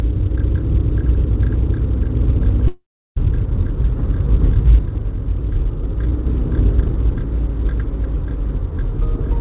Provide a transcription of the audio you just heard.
(no speech)